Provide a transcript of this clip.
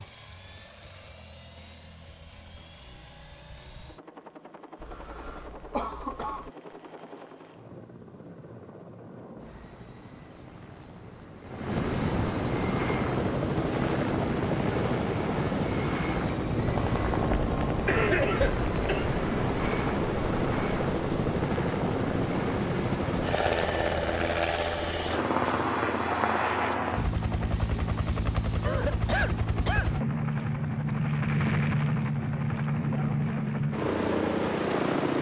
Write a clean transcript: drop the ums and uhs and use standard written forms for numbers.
(no speech)